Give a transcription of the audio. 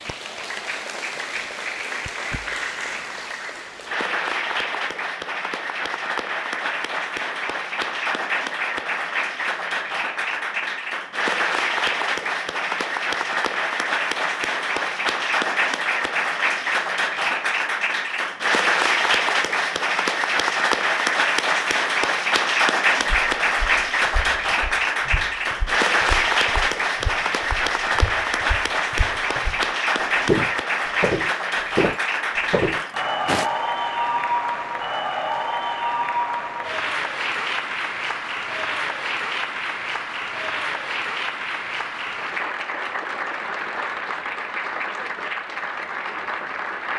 (no speech)